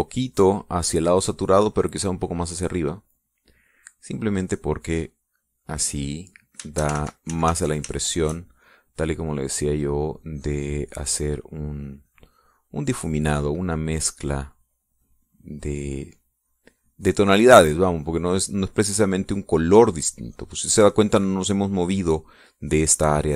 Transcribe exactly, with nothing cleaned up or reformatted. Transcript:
poquito hacia el lado saturado, pero quizá un poco más hacia arriba. Simplemente porque así da más a la impresión, tal y como le decía yo, de hacer un, un difuminado, una mezcla de, de tonalidades, vamos, porque no es, no es precisamente un color distinto. Pues si se da cuenta, no nos hemos movido de esta área